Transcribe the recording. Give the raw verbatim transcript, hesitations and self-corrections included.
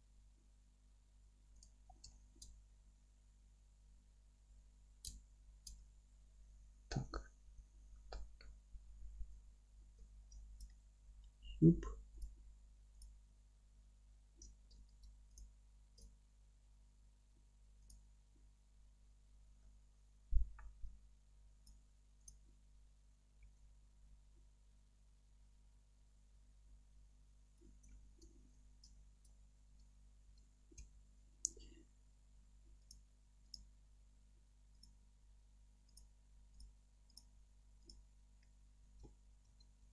Так. Cube.